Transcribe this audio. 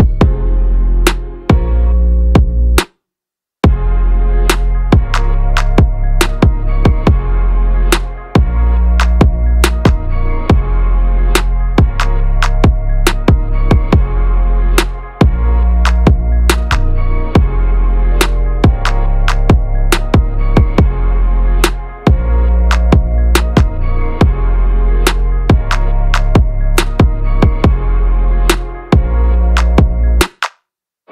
(no speech)